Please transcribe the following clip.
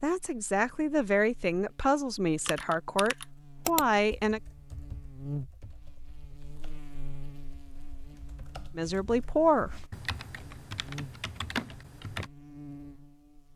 That's exactly the very thing that puzzles me, said Harcourt. Why, in a miserably poor?